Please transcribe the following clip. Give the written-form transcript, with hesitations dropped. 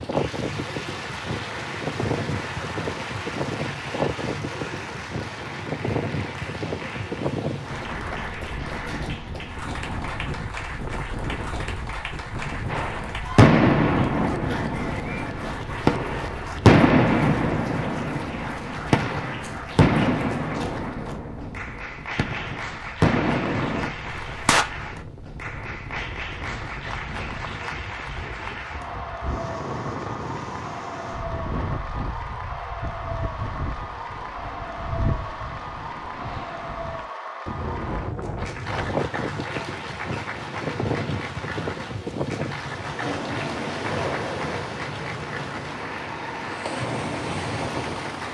(no speech)